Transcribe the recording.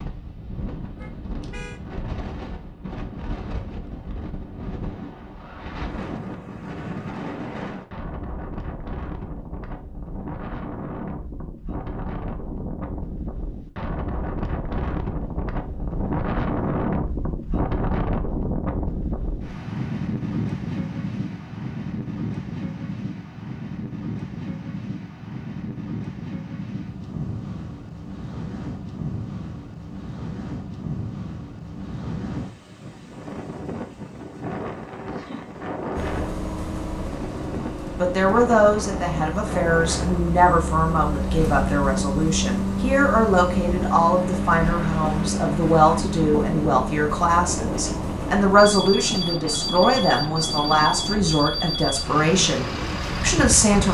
But there were those at the head of affairs who never for a moment gave up their resolution. Here are located all of the finer homes of the well-to-do and wealthier classes, and the resolution to destroy them was the last resort of desperation. The portion of Santa